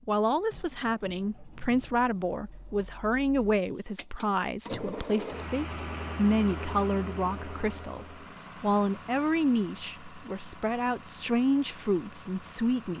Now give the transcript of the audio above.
While all this was happening, Prince Ratibor was hurrying away with his prize to a place of safety. Many-colored rock crystals, while in every niche were spread out strange fruits and sweetmeats